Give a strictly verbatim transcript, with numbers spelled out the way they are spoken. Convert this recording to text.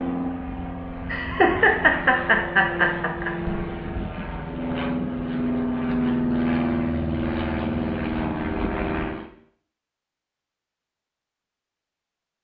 (no speech)